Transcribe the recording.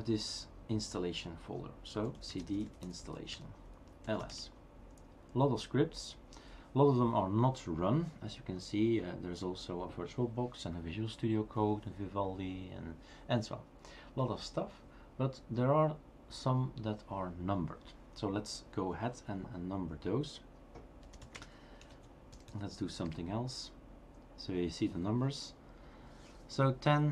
this installation folder. So cd installation ls. A lot of scripts. A lot of them are not run. As you can see, there's also a VirtualBox and a Visual Studio Code and Vivaldi and so on. A lot of stuff, but there are some that are numbered. So let's go ahead and number those. Let's do something else. So you see the numbers. So 10,